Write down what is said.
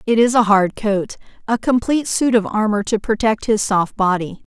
It is a hard coat, a complete suit of armor to protect his soft body.